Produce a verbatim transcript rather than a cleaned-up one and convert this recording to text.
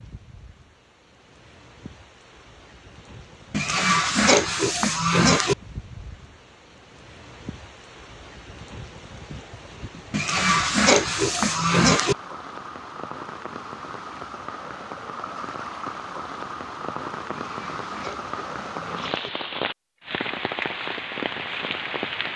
(no speech)